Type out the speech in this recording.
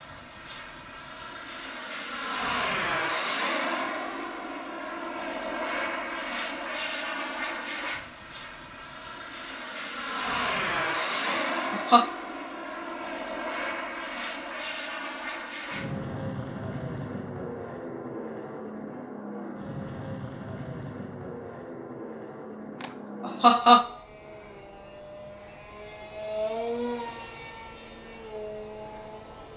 (no speech)